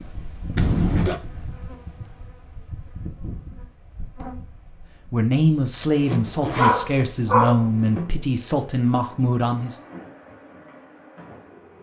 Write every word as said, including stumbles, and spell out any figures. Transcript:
Where name of slave and sultan scarce is known, and pity Sultan Mahmud on his